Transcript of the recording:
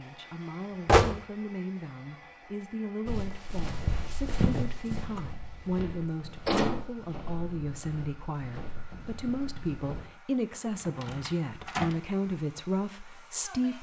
A mile or so from the main valley is the Illilouette Fall, 600 feet high, one of the most beautiful of all the Yosemite choir, but to most people inaccessible as yet on account of its rough, steep